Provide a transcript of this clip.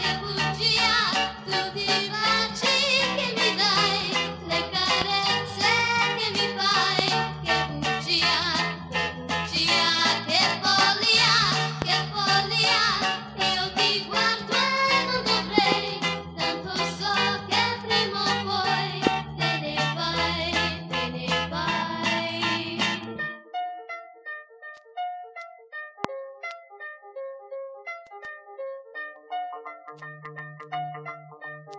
(no speech)